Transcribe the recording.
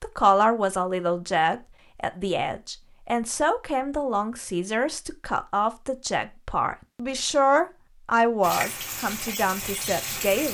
The collar was a little jagged at the edge, and so came the long scissors to cut off the jagged part. To be sure I was, Humpty Dumpty said gaily.